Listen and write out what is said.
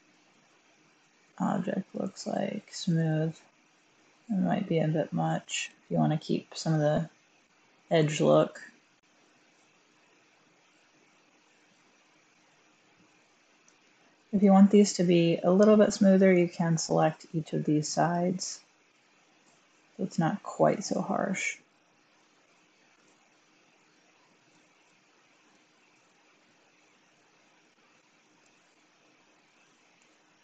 object looks like. Smooth. It might be a bit much if you want to keep some of the edge look. If you want these to be a little bit smoother, you can select each of these sides. So it's not quite so harsh.